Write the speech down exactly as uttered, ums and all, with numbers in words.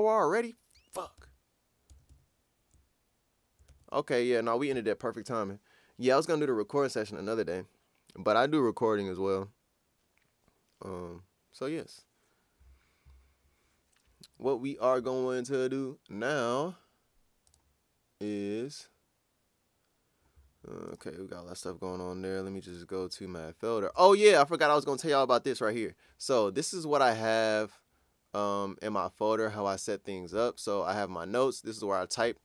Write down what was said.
already? Fuck. Okay, yeah, no, we ended at perfect timing. Yeah, I was gonna do the recording session another day, but I do recording as well. Um, so yes. What we are going to do now is, okay, we got a lot of stuff going on there. Let me just go to my folder. Oh yeah, I forgot I was gonna tell y'all about this right here. So this is what I have um, in my folder, how I set things up. So I have my notes. This is where I type